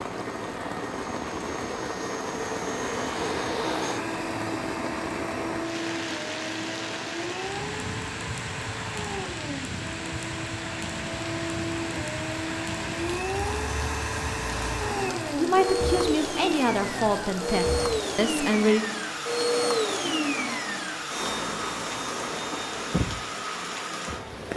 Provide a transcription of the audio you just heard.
You might accuse me of any other fault than theft. Yes, I'm really...